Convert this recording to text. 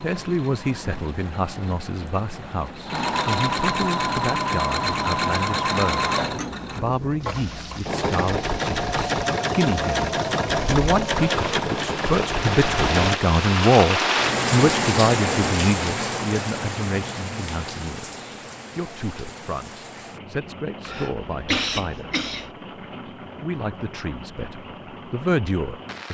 Scarcely was he settled in Hâselnoss's vast house when he took to that yard of outlandish birds Barbary geese with scarlet tippets, guinea hens, and a white peacock which perched habitually on the garden wall, and which divided with the negress the admiration of the mountaineers. "Your tutor, Franz, sets great store by his spiders. We like the trees better. The verdure,